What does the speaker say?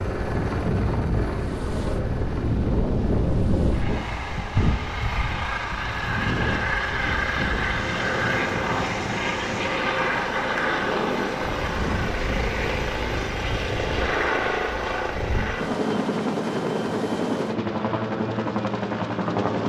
(no speech)